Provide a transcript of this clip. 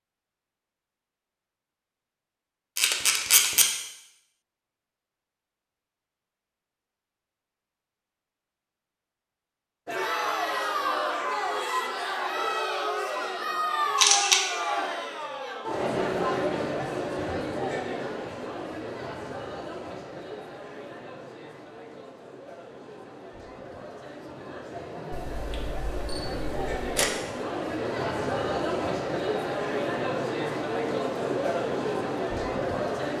(no speech)